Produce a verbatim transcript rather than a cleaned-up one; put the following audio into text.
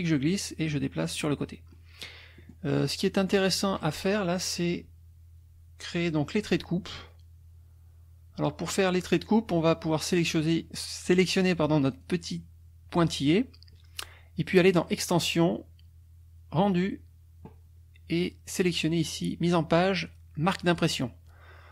je glisse et je déplace sur le côté. Euh, ce qui est intéressant à faire là, c'est créer donc les traits de coupe. Alors pour faire les traits de coupe, on va pouvoir sélectionner, sélectionner pardon, notre petit pointillé, et puis aller dans Extension, Rendu, et sélectionner ici Mise en page, marque d'impression.